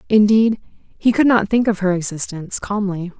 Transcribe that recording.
Indeed, he could not think of her existence calmly.